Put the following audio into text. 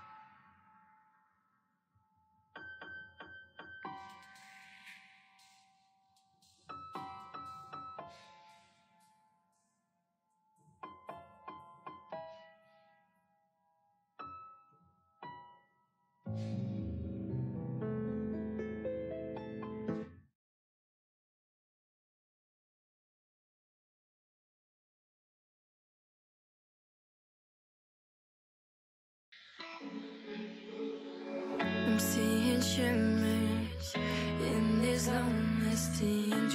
I'm seeing shimmers in these lonely